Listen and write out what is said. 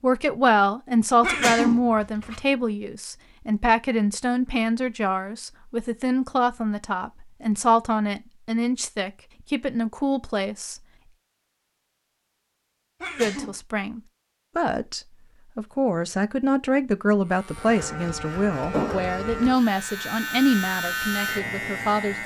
Work it well, and salt it rather more than for table use, and pack it in stone pans or jars, with a thin cloth on the top, and salt on it 1 inch thick. Keep it in a cool place. Good till spring. But, of course, I could not drag the girl about the place against her will. Aware that no message on any matter connected with her father's